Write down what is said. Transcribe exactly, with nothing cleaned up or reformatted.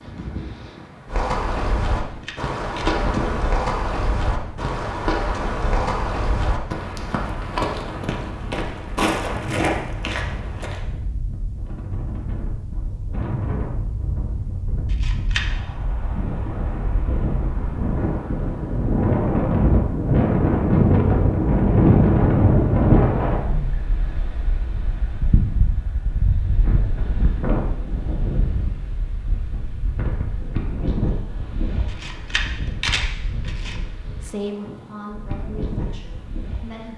Same on revenue section.